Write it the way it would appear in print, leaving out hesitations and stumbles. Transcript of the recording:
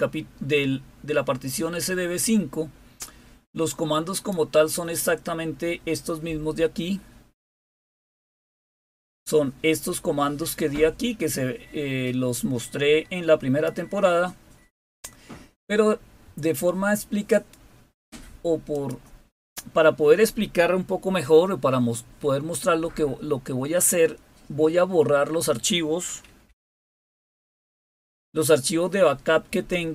la partición SDB5, los comandos como tal son exactamente estos mismos de aquí. Son estos comandos que di aquí, que los mostré en la primera temporada, pero de forma para poder explicar un poco mejor, para poder mostrar lo que voy a hacer, voy a borrar los archivos de backup que tengo